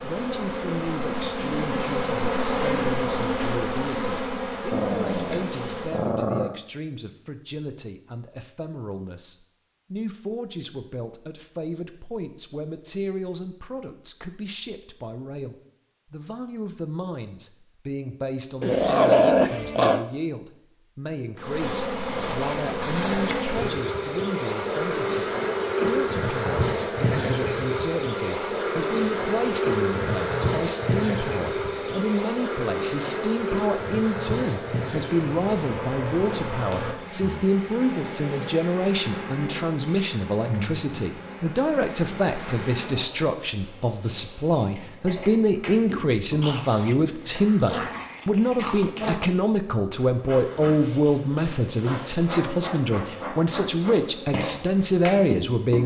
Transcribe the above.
Ranging from these extreme cases of staleness and durability in the Dark Ages varied to the extremes of fragility and ephemeralness. New forges were built at favoured points where materials and products could be shipped by rail. The value of the mines, being based on the sales incomes they will yield, may increase, while their unused treasures dwindle in quantity. Water power, because of its uncertainty, has been replaced in many places by steam power, and in many places steam power in turn has been rivaled by water power since the improvements in the generation and transmission of electricity. The direct effect of this destruction of the supply has been the increase in the value of timber. It would not have been economical to employ old world methods of intensive husbandry when such rich, extensive areas were being